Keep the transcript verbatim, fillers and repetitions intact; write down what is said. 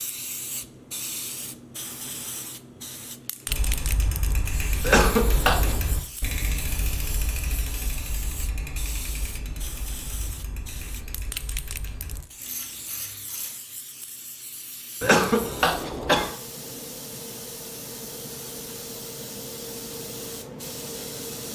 (no speech)